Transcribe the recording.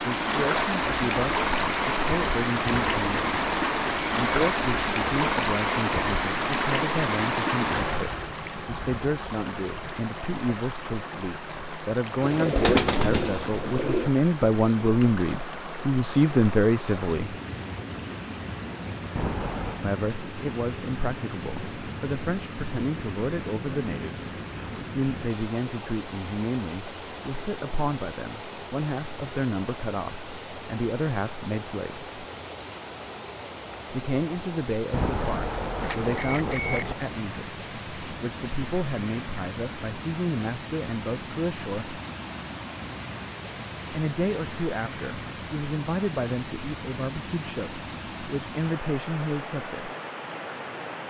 Resurrection of the Abundant, Support Urgency and the book which contains the blessings of riches, which covers our land to some output, which they durst not do. And of two evils chose the least, that of going on board a pirate vessel, which was commanded by one William Reed, who received them very civilly. However, it was impracticable, for the French pretending to lord it over the natives, whom they began to treat inhumanly, were set upon by them, one half of their number cut off, and the other half made slaves. They came into the bay of Beaufort, where they found a ketch at anchor, which the people had made prize of by seizing the master and boats for ashore, and a day or two after he was invited by them to eat a barbecued shoat, which invitation he accepted.